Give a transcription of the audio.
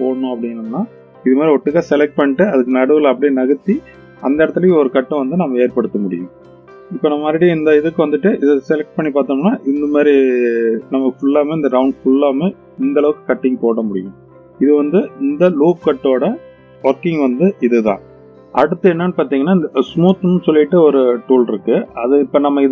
போடணும் அப்படின்னா இது மாதிரி ஒட்டுக்கா செலக்ட் பண்ணிட்டு அதுக்கு நடுவில் அப்படியே நகர்த்தி அந்த இடத்துலையும் ஒரு கட்டை வந்து நம்ம ஏற்படுத்த முடியும். இப்போ நம்ம மறுபடியும் இந்த இதுக்கு வந்துட்டு இதை செலக்ட் பண்ணி பார்த்தோம்னா இந்த மாதிரி நம்ம ஃபுல்லாமே இந்த ரவுண்ட் ஃபுல்லாமே இந்த அளவுக்கு கட்டிங் போட முடியும். இது வந்து இந்த லூப் கட்டோட ஒர்க்கிங் வந்து இதுதான். அடுத்து என்னன்னு பார்த்தீங்கன்னா இந்த ஸ்மூத்னு சொல்லிட்டு ஒரு டூல் இருக்கு. அது இப்போ நம்ம